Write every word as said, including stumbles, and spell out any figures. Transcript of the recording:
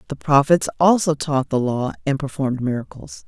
The prophets also taught the law and performed miracles.